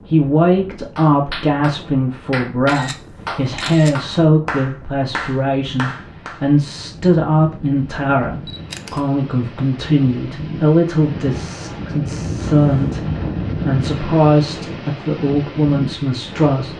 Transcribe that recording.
He waked up gasping for breath, his hair soaked with perspiration, and stood up in terror. Kolikov continued, a little disconcerted and surprised at the old woman's mistrust.